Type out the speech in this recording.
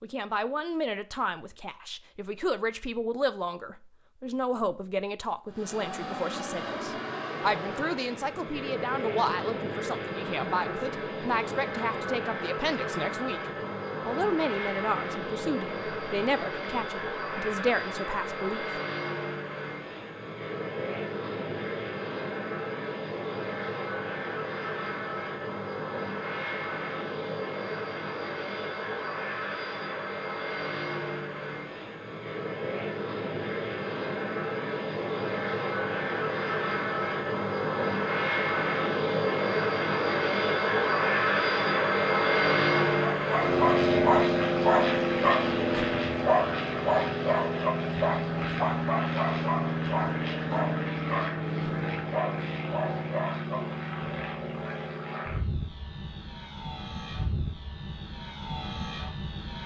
We can't buy 1 minute at a time with cash. If we could, rich people would live longer. There's no hope of getting a talk with Miss Lantry before she sails. I've been through the encyclopedia down to Y looking for something you can't buy with it, and I expect to have to take up the appendix next week. Although many men-at-arms have pursued him, they never could catch him, and his daring surpassed belief.